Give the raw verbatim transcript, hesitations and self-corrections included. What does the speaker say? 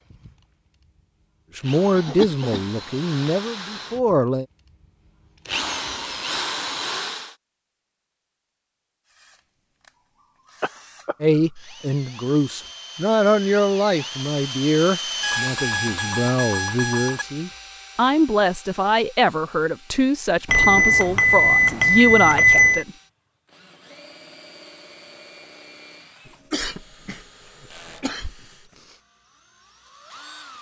It's more dismal looking, never before. Like, A and Groose. Not on your life, my dear. Mopping his brow vigorously. I'm blessed if I ever heard of two such pompous old frauds as you and I, Captain.